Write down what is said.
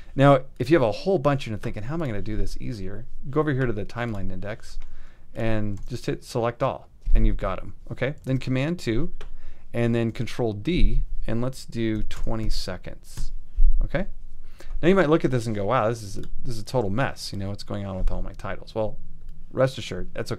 Now, if you have a whole bunch and you're thinking, how am I going to do this easier? Go over here to the timeline index and just hit select all, and you've got them. Okay, then Command 2 and then Control D, and let's do 20 seconds. Okay, now you might look at this and go, wow, this is a total mess. You know, what's going on with all my titles? Well, rest assured, that's okay.